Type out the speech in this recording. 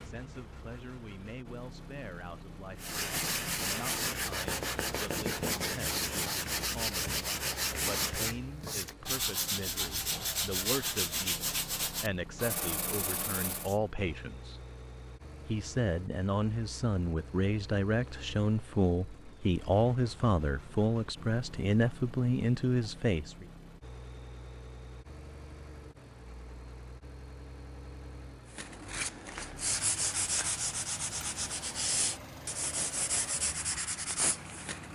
sense of pleasure we may well spare out of life, and not behind the living tent but pain is perfect misery, the worst of evils, and excesses overturns all patience. He said, and on his Son with rays direct shone full, he all his Father full expressed ineffably into his face.